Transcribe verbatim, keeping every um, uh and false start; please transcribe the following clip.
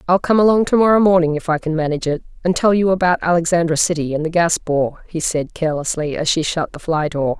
I'll come along tomorrow morning if I can manage it, and tell you about Alexandra City and the gas bore, he said carelessly as she shut the fly door.